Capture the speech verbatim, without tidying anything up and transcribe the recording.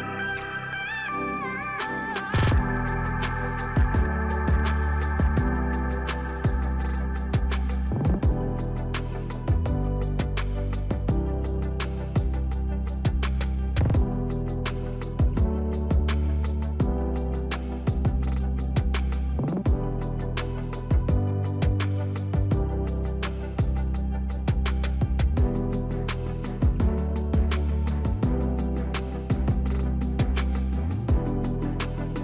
(no speech)